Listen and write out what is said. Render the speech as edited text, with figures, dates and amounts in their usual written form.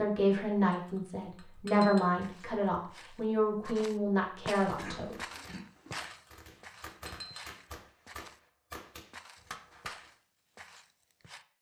gave her a knife and said, "Never mind, cut it off, when your queen will not care about Toad."